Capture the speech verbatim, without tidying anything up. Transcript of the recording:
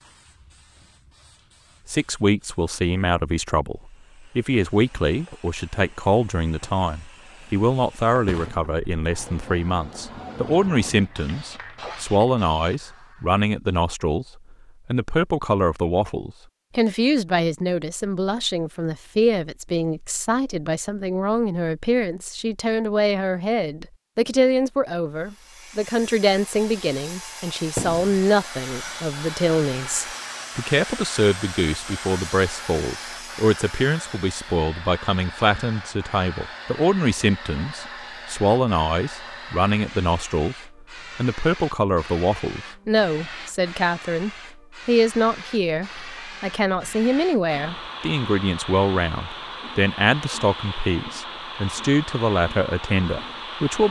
Six weeks will see him out of his trouble. If he is weakly or should take cold during the time, he will not thoroughly recover in less than three months. The ordinary symptoms, swollen eyes, running at the nostrils, and the purple colour of the wattles. Confused by his notice and blushing from the fear of its being excited by something wrong in her appearance, she turned away her head. The cotillions were over, the country dancing beginning, and she saw nothing of the Tilneys. Be careful to serve the goose before the breast falls, or its appearance will be spoiled by coming flattened to table. The ordinary symptoms, swollen eyes, running at the nostrils, and the purple colour of the wattles. No, said Catherine. He is not here. I cannot see him anywhere. The ingredients well round, then add the stock and peas, and stew till the latter are tender, which will